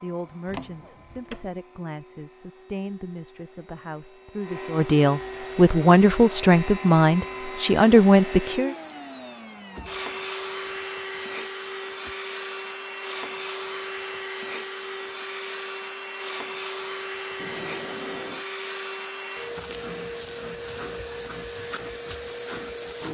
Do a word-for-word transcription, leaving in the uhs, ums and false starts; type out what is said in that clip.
The old merchant's sympathetic glances sustained the mistress of the house through this ordeal. With wonderful strength of mind, she underwent the cure.